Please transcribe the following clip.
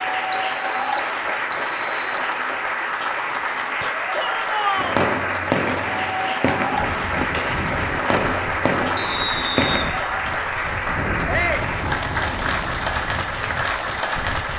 Hey,